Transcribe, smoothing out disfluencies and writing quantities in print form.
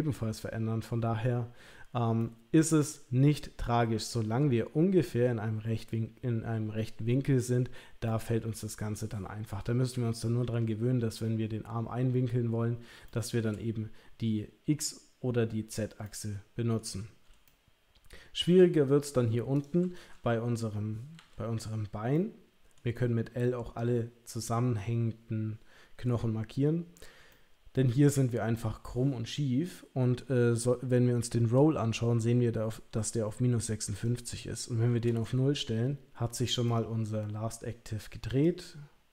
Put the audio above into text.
ebenfalls verändern. Von daher ist es nicht tragisch, solange wir ungefähr in einem rechten Winkel sind, da fällt uns das Ganze dann einfach. Da müssen wir uns dann nur daran gewöhnen, dass wenn wir den Arm einwinkeln wollen, dass wir dann eben die X- oder die Z-Achse benutzen. Schwieriger wird es dann hier unten bei unserem Bein. Wir können mit L auch alle zusammenhängenden Knochen markieren. Denn hier sind wir einfach krumm und schief und wenn wir uns den Roll anschauen, sehen wir, dass der auf minus 56 ist. Und wenn wir den auf 0 stellen, hat sich schon mal unser Last Active gedreht.